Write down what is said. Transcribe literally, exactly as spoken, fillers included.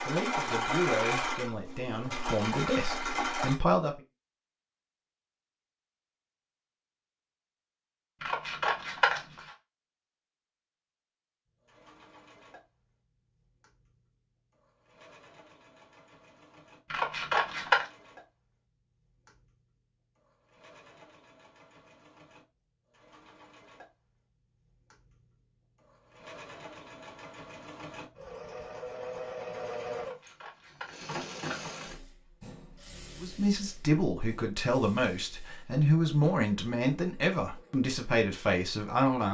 The leaf of the bureau, when let down, formed a desk, and piled up It was Missus Dibble who could tell the most, and who was more in demand than ever. The dissipated face of Arnold